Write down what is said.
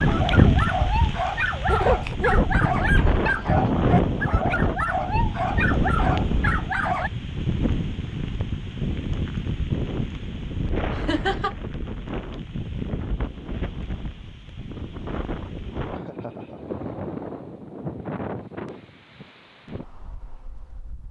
(no speech)